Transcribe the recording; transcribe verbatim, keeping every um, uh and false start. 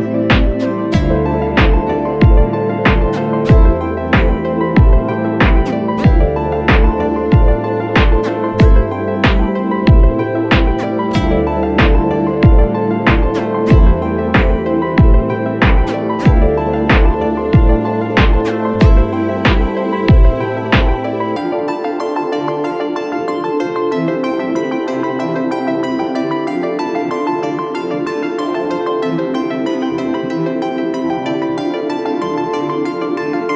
(no speech)